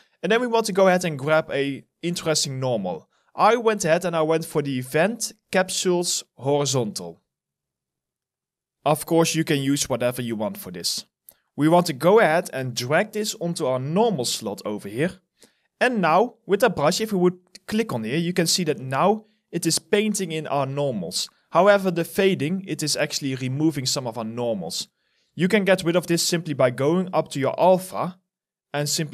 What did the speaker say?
And then we want to go ahead and grab a interesting normal. I went ahead and I went for the event capsules horizontal. Of course, you can use whatever you want for this. We want to go ahead and drag this onto our normal slot over here. And now, with that brush, if we would click on here, you can see that now it is painting in our normals. However, the fading, it is actually removing some of our normals. You can get rid of this simply by going up to your alpha and simply